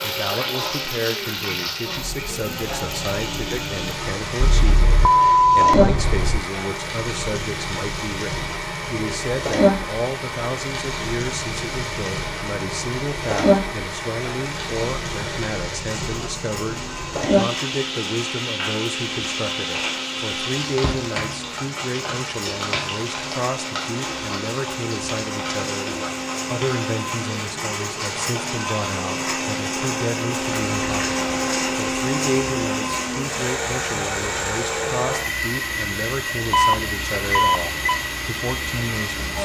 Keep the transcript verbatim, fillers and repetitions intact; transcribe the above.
The ballot was prepared containing fifty-six subjects of scientific and mechanical achievement and blank spaces in which other subjects might be written. It is said that in all the thousands of years since it was built, not a single fact in astronomy or mathematics has been discovered to contradict the wisdom of those who constructed it. For three days and nights, two great ocean liners raced across the deep and never came in sight of each other again. Other inventions and discoveries have since been brought out that are too deadly to be impossible. For three days and nights, two great ocean liners raced across the deep and never came in sight of each other at all. To fourteen nations.